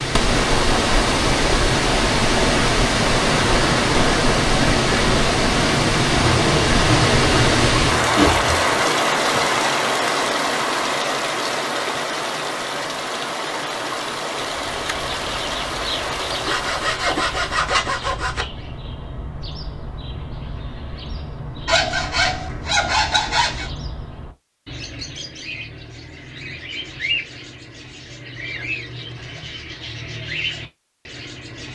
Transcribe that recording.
(no speech)